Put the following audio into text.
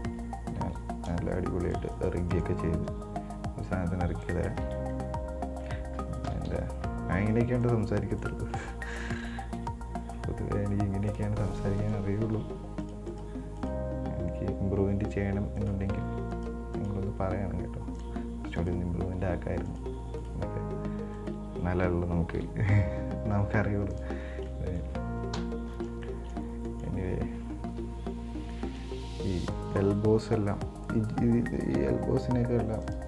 നല്ല അടിപൊളിയായിട്ട് ഇറക്കിയൊക്കെ ചെയ്ത് സാധനത്തിന് ഇറക്കിയത്. എൻ്റെ അങ്ങനെയൊക്കെയാണ് സംസാരിക്കത്തുള്ളൂ. പൊതുവെ എനിക്ക് ഇങ്ങനെയൊക്കെയാണ് സംസാരിക്കാൻ അറിയുള്ളൂ. എനിക്ക് ഇമ്പ്രൂവ്മെൻറ്റ് ചെയ്യണം എന്നുണ്ടെങ്കിൽ നിങ്ങളൊന്ന് പറയണം കേട്ടോ. കുറച്ചുകൂടി ഒന്ന് ഇമ്പ്രൂവ്മെൻ്റ് ആക്കായിരുന്നു എന്നൊക്കെ. നല്ലതുള്ളൂ നമുക്കറിയുള്ളൂ. എനിവേ ഈ എൽബോസ് എല്ലാം ഈ എൽബോസിനെയൊക്കെ എല്ലാം